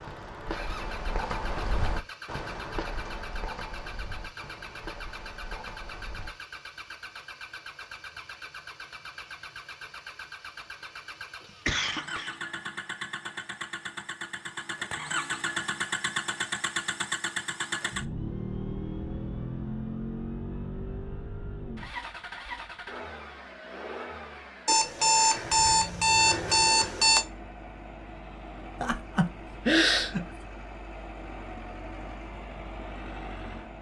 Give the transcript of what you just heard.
(no speech)